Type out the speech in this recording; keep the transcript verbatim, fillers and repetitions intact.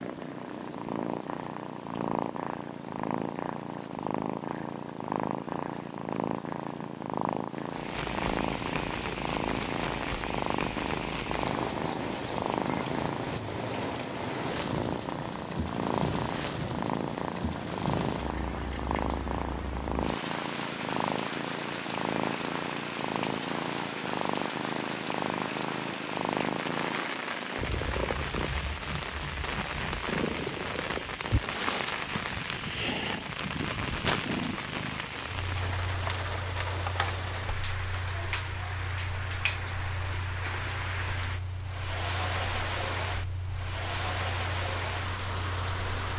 (no speech)